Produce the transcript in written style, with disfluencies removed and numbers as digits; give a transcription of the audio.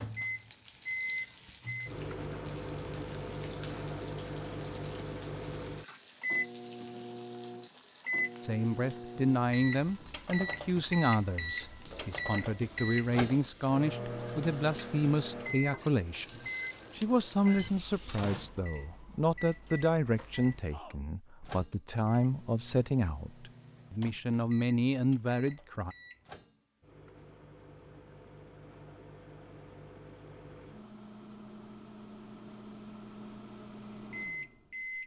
Same breath denying them and accusing others, his contradictory ravings garnished with the blasphemous ejaculations. She was some little surprised, though, not at the direction taken, but the time of setting out. Mission of many and varied crimes.